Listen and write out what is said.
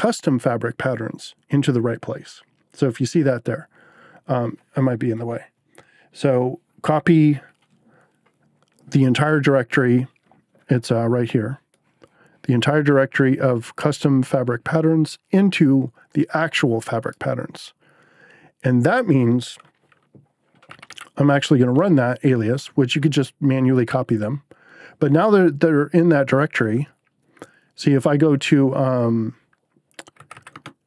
custom fabric patterns into the right place. So if you see that there, it might be in the way. So copy the entire directory. It's right here. The entire directory of custom fabric patterns into the actual fabric patterns. And that means I'm actually going to run that alias, which you could just manually copy them. But now they're in that directory. See, if I go to